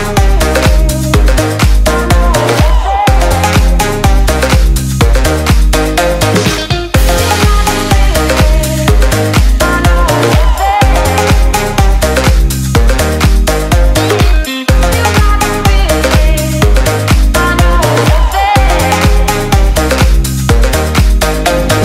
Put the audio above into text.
(no speech)